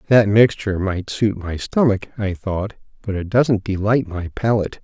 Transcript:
That mixture might suit my stomach, I thought, but it doesn't delight my palate.